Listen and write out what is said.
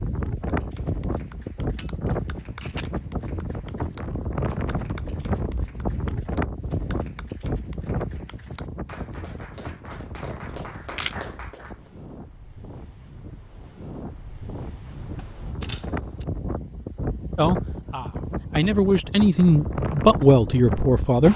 I never wished anything but well to your poor father.